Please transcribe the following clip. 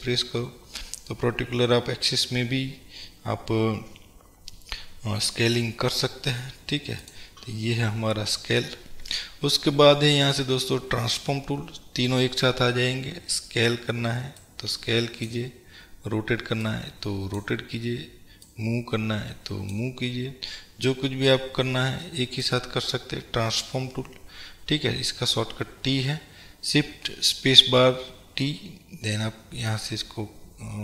Trace curve, तो particular आप axis में भी आप स्केलिंग कर सकते हैं। ठीक है, तो ये है हमारा स्केल। उसके बाद है यहाँ से दोस्तों ट्रांसफॉर्म टूल, तीनों एक साथ आ जाएंगे। स्केल करना है तो स्केल कीजिए, रोटेट करना है तो रोटेट कीजिए, मूव करना है तो मूव कीजिए, जो कुछ भी आप करना है एक ही साथ कर सकते हैं। ट्रांसफॉर्म टूल, ठीक है, इसका शॉर्टकट टी है, shift space bar T, then आप यहाँ से इसको